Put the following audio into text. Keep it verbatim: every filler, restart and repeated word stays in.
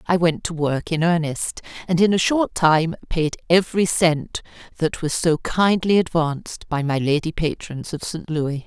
I went to work in earnest, and in a short time paid every cent that was so kindly advanced by my lady patrons of Saint Louis.